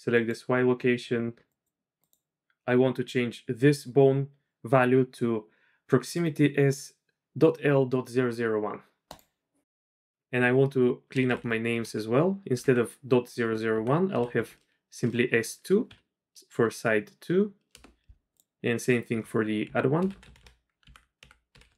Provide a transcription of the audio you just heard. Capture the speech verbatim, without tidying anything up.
select this Y location. I want to change this bone value to proximity s dot l dot zero zero one. And I want to clean up my names as well. Instead of dot zero zero one, I'll have simply s two for side two. And same thing for the other one.